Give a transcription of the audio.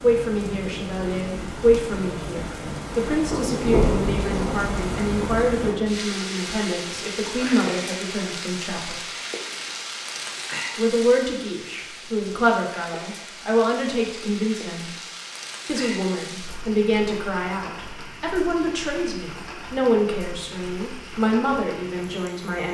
Wait for me here, Chevalier. Wait for me here. The prince disappeared in the neighboring apartment and inquired of the gentlemen in attendance if the Queen Mother had returned from chapel. With a word to Guiche, who is a clever fellow, I will undertake to convince him. He is a woman, and began to cry out, "Everyone betrays me. No one cares for me. My mother even joins my